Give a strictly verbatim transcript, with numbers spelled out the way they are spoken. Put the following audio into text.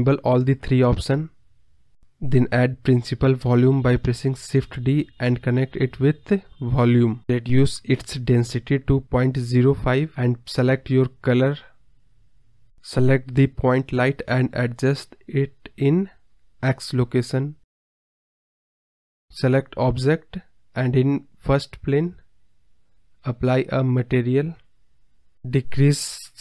all the three options. Then add principal volume by pressing shift D and connect it with volume. Reduce its density to zero point zero five and select your color. Select the point light and adjust it in X location. Select object and in first plane apply a material. Decrease